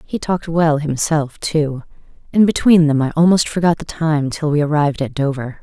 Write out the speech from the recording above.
He talked well himself, too, and between them I almost forgot the time till we arrived at Dover.